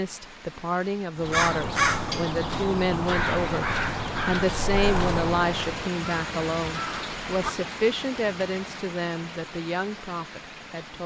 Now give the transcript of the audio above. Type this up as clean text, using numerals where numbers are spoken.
the parting of the waters when the 2 men went over, and the same when Elisha came back alone, was sufficient evidence to them that the young prophet had told